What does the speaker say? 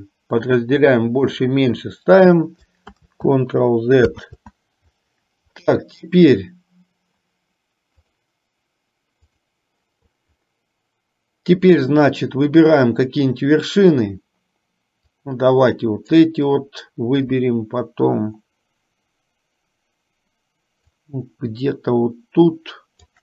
подразделяем больше и меньше, ставим. Ctrl-Z. Так, теперь значит, выбираем какие-нибудь вершины. Ну, давайте вот эти вот выберем потом. Где-то вот тут.